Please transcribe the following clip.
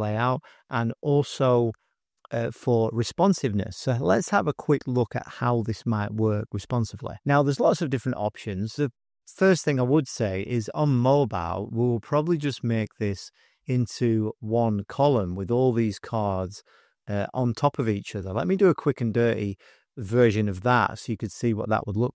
layout and also for responsiveness. So let's have a quick look at how this might work responsively. Now, there's lots of different options. The first thing I would say is on mobile, we'll probably just make this into one column with all these cards on top of each other. Let me do a quick and dirty version of that so you could see what that would look